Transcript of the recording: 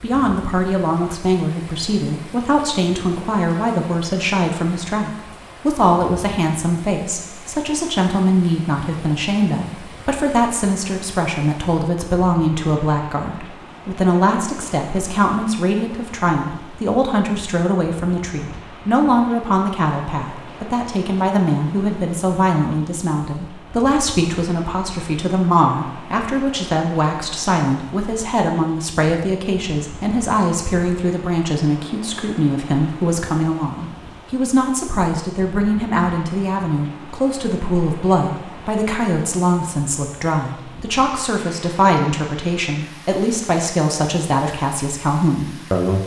Beyond, the party along with Spangler had proceeded, without staying to inquire why the horse had shied from his track. Withal, it was a handsome face, such as a gentleman need not have been ashamed of, but for that sinister expression that told of its belonging to a blackguard. With an elastic step, his countenance radiant of triumph, the old hunter strode away from the tree, no longer upon the cattle path, but that taken by the man who had been so violently dismounted. The last speech was an apostrophe to the mar, after which Zeb waxed silent, with his head among the spray of the acacias, and his eyes peering through the branches in acute scrutiny of him who was coming along. He was not surprised at their bringing him out into the avenue, close to the pool of blood, by the coyotes long since looked dry. The chalk surface defied interpretation, at least by skill such as that of Cassius Calhoun.